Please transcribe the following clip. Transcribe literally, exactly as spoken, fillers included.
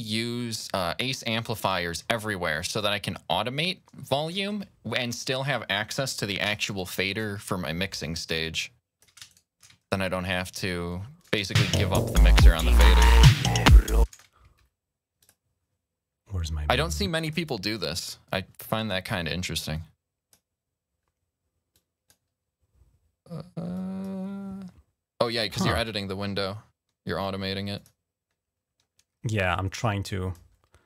use uh, Ace amplifiers everywhere so that I can automate volume and still have access to the actual fader for my mixing stage. Then I don't have to basically give up the mixer on the fader. Where's my I don't see many people do this. I find that kind of interesting. Uh, oh, yeah, because huh. you're editing the window. You're automating it. Yeah, I'm trying to.